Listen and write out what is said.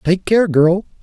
Take care, girl.